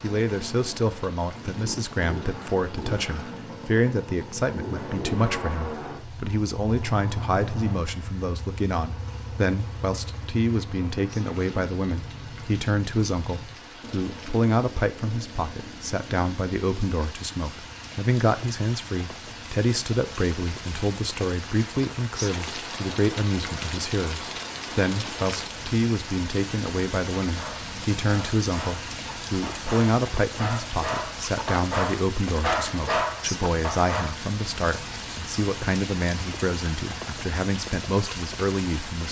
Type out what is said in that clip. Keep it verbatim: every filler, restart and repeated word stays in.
He lay there so still for a moment that Missus Graham bent forward to touch him, fearing that the excitement might be too much for him. But he was only trying to hide his emotion from those looking on. Then, whilst tea was being taken away by the women, he turned to his uncle, who, pulling out a pipe from his pocket, sat down by the open door to smoke. Having got his hands free, Teddy stood up bravely and told the story briefly and clearly, to the great amusement of his hearers. Then, whilst tea was being taken away by the women, he turned to his uncle, who, pulling out a pipe from his pocket, sat down by the open door to smoke. The boys eye him from the start and see what kind of a man he grows into after having spent most of his early youth in the